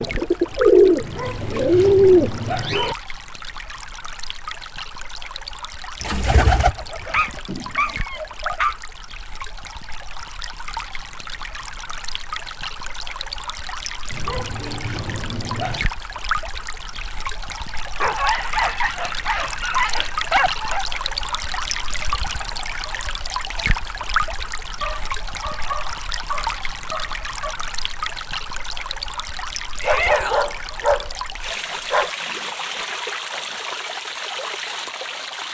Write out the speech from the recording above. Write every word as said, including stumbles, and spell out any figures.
(no speech)